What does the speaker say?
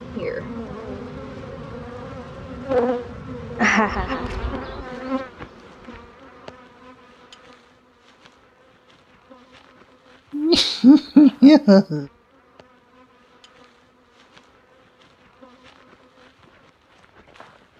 Here.